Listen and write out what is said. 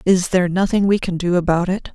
Is there nothing we can do about it?